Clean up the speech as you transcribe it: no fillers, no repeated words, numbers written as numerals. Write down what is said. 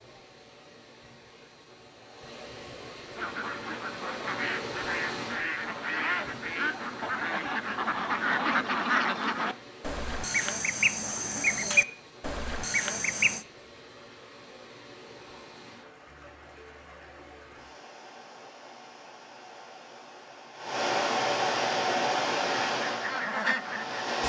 (no speech)